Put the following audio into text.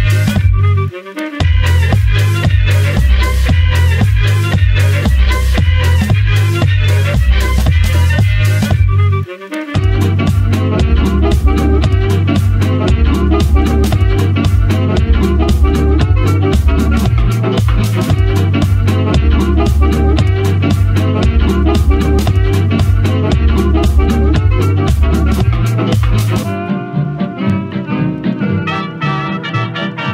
(no speech)